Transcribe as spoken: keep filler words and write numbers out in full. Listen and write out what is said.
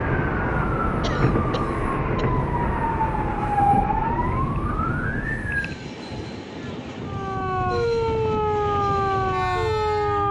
(no speech)